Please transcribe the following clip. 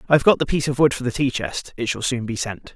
I've got the piece of wood for the tea chest. It shall soon be sent.